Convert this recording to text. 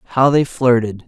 how they flirted.